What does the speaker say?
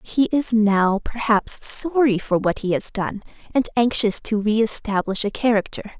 He is now perhaps sorry for what he has done and anxious to re-establish a character.